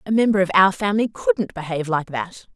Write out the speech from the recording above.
A member of our family couldn't behave like that.